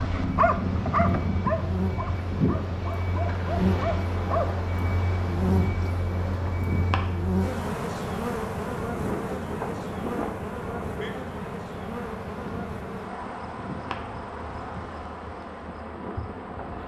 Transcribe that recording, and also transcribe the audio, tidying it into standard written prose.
(no speech)